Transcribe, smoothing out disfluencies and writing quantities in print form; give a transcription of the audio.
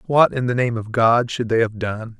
What in the name of God should they have done?